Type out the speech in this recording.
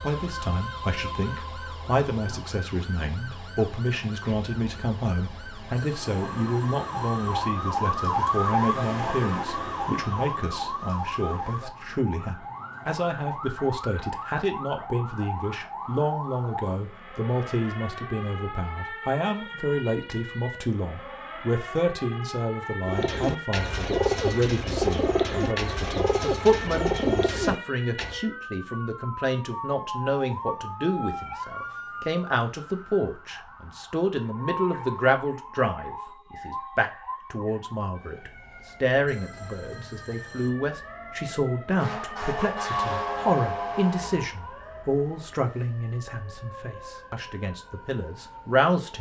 By this time, I should think, either my successor is named, or permission is granted me to come home, and if so, you will not long receive this letter before I make my appearance, which will make us, I am sure, both truly happy. As I have before stated, had it not been for the English, long ago, the Maltese must have been overpowered. I am very lately from off Toulon, where 13 sail of the line and 5 frigates are ready for sea, and others put off. The footman, who was suffering acutely from the complaint of not knowing what to do with himself, came out of the porch and stood in the middle of the gravelled drive, with his back towards Margaret, staring at the birds as they flew west. She saw doubt, perplexity, horror, indecision, all struggling in his handsome face. Pushed against the pillars, roused him